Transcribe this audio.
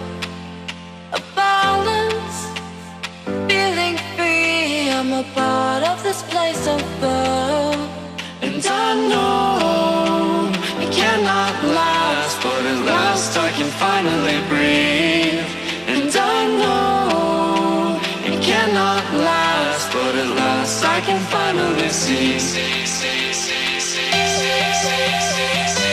a balance, feeling free. I'm a part of this place above, and I know it cannot last, but at last I can finally breathe. And I know it cannot last, but at last I can finally see.